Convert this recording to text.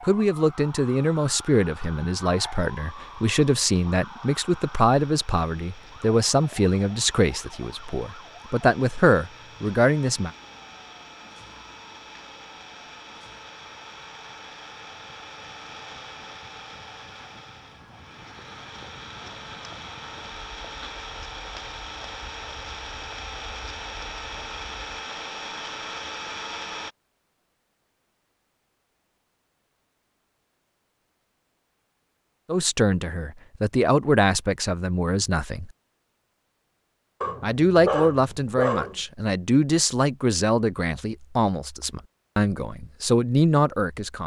Could we have looked into the innermost spirit of him and his life's partner, we should have seen that, mixed with the pride of his poverty, there was some feeling of disgrace that he was poor, but that with her, regarding this matter, so stern to her that the outward aspects of them were as nothing. I do like Lord Lufton very much, and I do dislike Griselda Grantley almost as much. I'm going, so it need not irk his conscience.